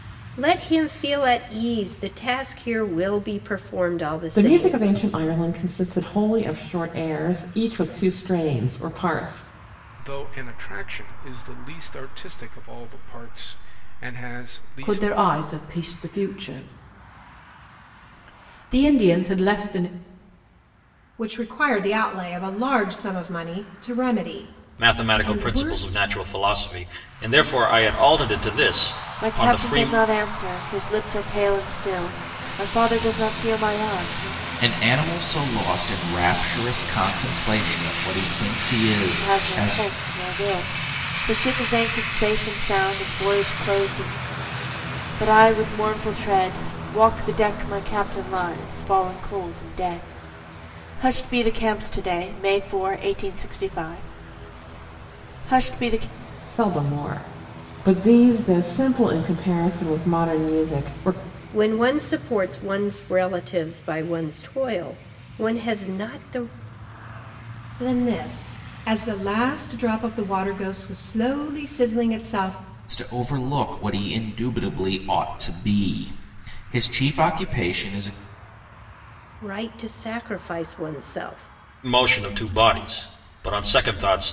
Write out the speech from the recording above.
Let him feel at ease. The task here will be performed all the same. The music of ancient Ireland consisted wholly of short airs, each with 2 strains, or parts. Though an attraction is the least artistic of all the parts, and has least... Could their eyes have pieced the future? The Indians had left an... which required the outlay of a large sum of money to remedy. Mathematical principles of natural philosophy, and therefore I had altered it to this. My captain does not answer, his lips are pale and still. My father does not feel my arm. An animal so lost in rapturous contemplation of what he thinks he is has no pulse nor will. The ship is anchored safe and sound, its voyage closed in... But I, with mournful tread, walk the deck my captain lies, fallen cold and dead. Hushed be the camps today, May 4, 1865. Hushed be the... Seldom more. But these, though simple in comparison with modern music, were... When one supports one's relatives by one's toil, one has not the... Then this, as the last drop of the water ghost was slowly sizzling itself... to overlook what he indubitably ought to be. His chief occupation is... right to sacrifice oneself. Motion of 2 bodies, but on second thoughts,